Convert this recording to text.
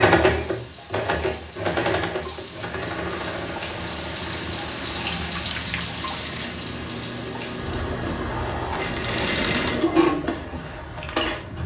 (no speech)